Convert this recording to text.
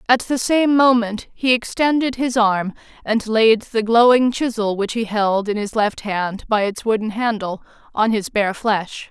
At the same moment he extended his arm and laid the glowing chisel which he held in his left hand by its wooden handle on his bare flesh.